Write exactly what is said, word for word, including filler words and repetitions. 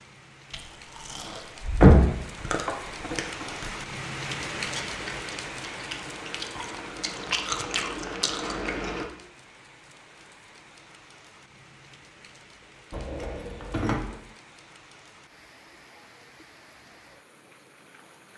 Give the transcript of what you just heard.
(no speech)